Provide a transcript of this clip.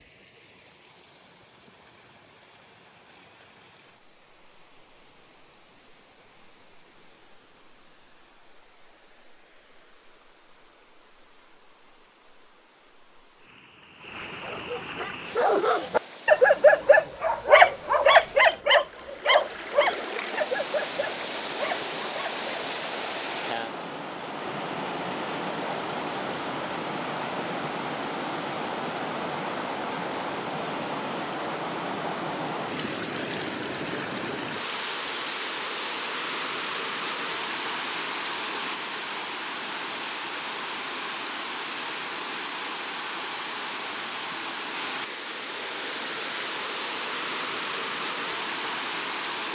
(no speech)